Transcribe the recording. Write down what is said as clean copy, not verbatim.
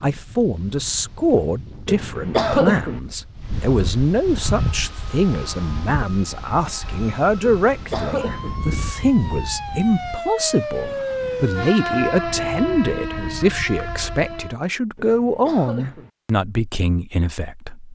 I formed a score different plans. There was no such thing as a man's asking her directly. The thing was impossible. The lady attended as if she expected I should go on. Nutby King in effect.